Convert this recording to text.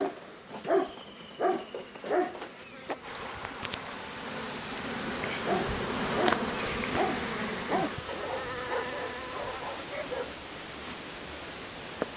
(no speech)